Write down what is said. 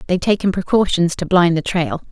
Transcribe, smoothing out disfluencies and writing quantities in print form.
they've taken precautions to blind the trail.